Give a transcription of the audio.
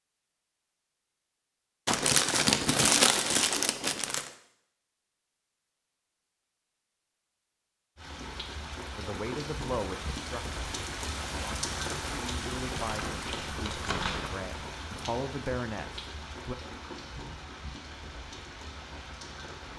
For the weight of the blow which struck them, follow the Baroness.